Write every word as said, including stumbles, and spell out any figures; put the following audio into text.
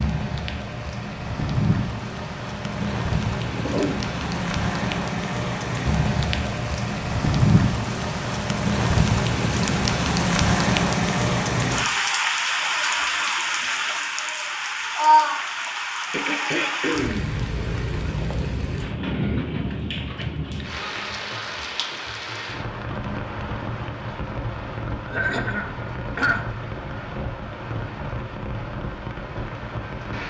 (no speech)